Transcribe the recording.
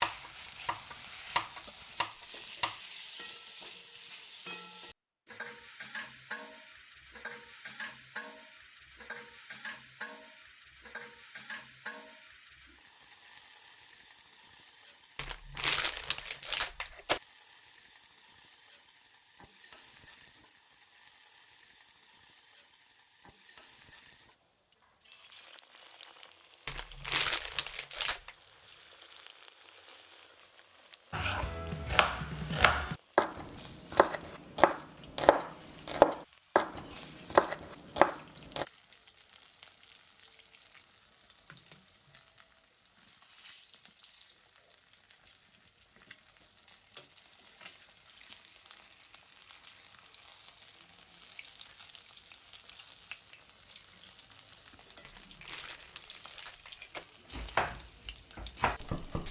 (no speech)